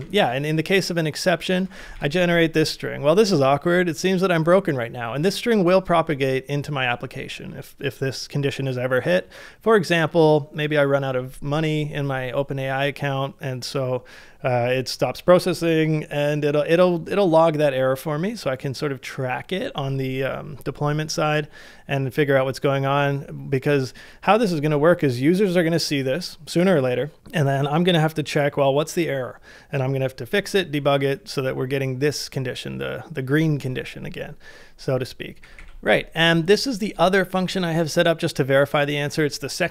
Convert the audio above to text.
Yeah, and in the case of an exception, I generate this string. Well, this is awkward. It seems that I'm broken right now. And this string will propagate into my application if this condition is ever hit. For example, maybe I run out of money in my OpenAI account, and so it stops processing, and it'll log that error for me, so I can sort of track it on the deployment side and figure out what's going on. Because how this is going to work is users are going to see this sooner or later, and then I'm going to have to check, well, what's the error? And I'm going to have to fix it, debug it, so that we're getting this condition, the green condition again, so to speak. Right, and this is the other function I have set up just to verify the answer. It's the second